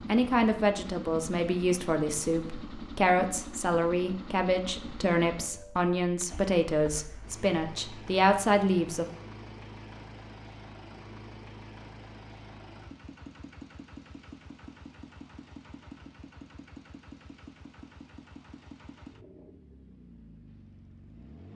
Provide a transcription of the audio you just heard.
Any kind of vegetables may be used for this soup. Carrots, celery, cabbage, turnips, onions, potatoes, spinach, the outside leaves of